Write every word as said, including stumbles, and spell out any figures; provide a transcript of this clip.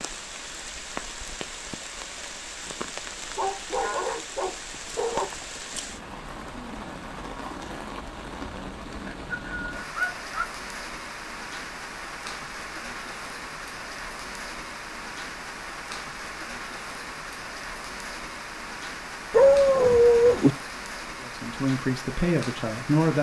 To increase the pay of the child, nor that